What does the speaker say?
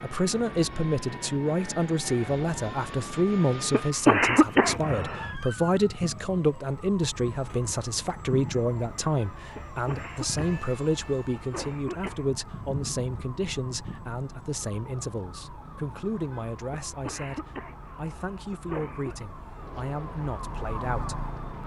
A prisoner is permitted to write and receive a letter after 3 months of his sentence have expired, provided his conduct and industry have been satisfactory during that time, and the same privilege will be continued afterwards on the same conditions and at the same intervals. Concluding my address, I said, "I thank you for your greeting. I am not played out."